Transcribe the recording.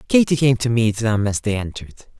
Katie came to meet them as they entered.